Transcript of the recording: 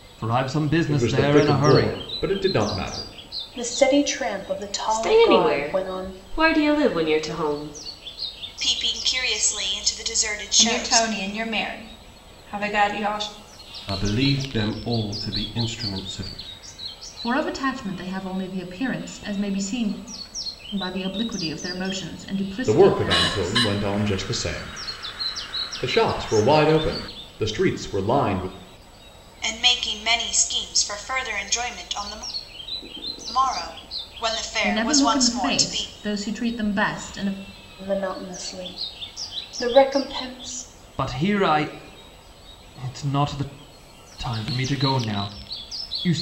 For I've some business there in a hurry. But it did not matter. The steady tramp of the tall guard went on. Where do you live when you're to home? Peeping curiously into the deserted shows. You're Tony and you're Mary. Have I got yours? I believe them all to be instruments of... For of attachment they have only the appearance, as may be seen by the obliquity of their motions and duplicity. The work of Antoine went on just the same. The shops were wide open. The streets were lined with... And making many schemes for further enjoyment on the morrow, when the fair was once more to be. Those who treat them best and monotonously. The recompense. But here it's not the time for me to go now.